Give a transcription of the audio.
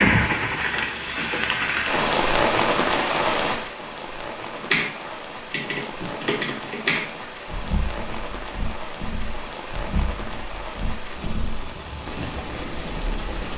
(no speech)